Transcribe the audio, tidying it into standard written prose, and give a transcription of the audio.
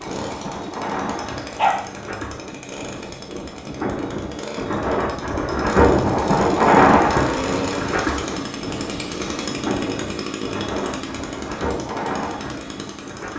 (no speech)